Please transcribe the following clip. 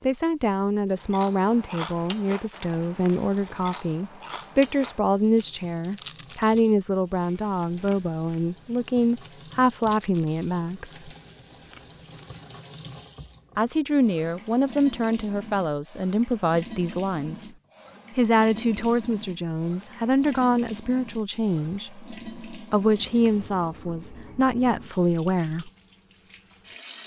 They sat down at a small round table near the stove and ordered coffee. Victor sprawled in his chair, patting his little brown dog, Bobo, and looking half laughingly at Max. As he drew near, one of them turned to her fellows and improvised these lines. His attitude towards Mr. Jones had undergone a spiritual change, of which he himself was not yet fully aware.